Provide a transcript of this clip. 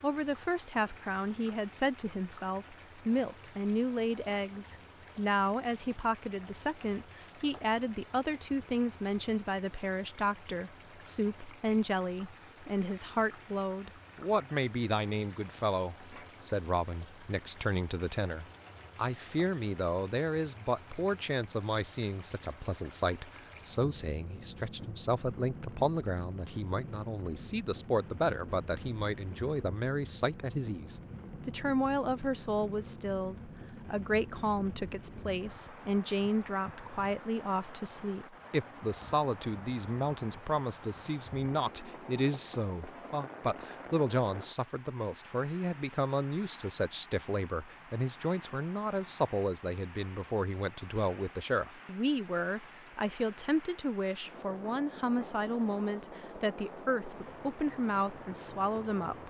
Over the first half-crown he had said to himself, "Milk and new-laid eggs." Now, as he pocketed the second, he added the other 2 things mentioned by the parish doctor, soup and jelly, and his heart glowed. "What may be thy name, good fellow?" said Robin, next turning to the Tenor. "I fear me, though, there is but poor chance of my seeing such a pleasant sight." So saying, he stretched himself at length upon the ground, that he might not only see the sport the better, but that he might enjoy the merry sight at his ease. The turmoil of her soul was stilled. A great calm took its place, and Jane dropped quietly off to sleep. "If the solitude these mountains promise deceives me not, it is so." But Little John suffered the most, for he had become unused to such stiff labor, and his joints were not as supple as they had been before he went to dwell with the Sheriff. "We were. I feel tempted to wish for one homicidal moment that the earth would open her mouth and swallow them up."